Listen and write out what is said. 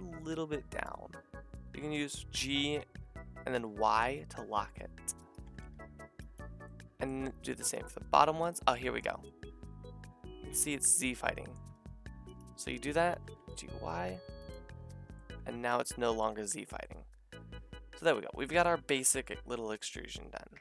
a little bit down. You can use G and then Y to lock it. And do the same for the bottom ones. Oh, here we go. You can see it's Z fighting. So you do that, GY, and now it's no longer Z fighting. So there we go. We've got our basic little extrusion done.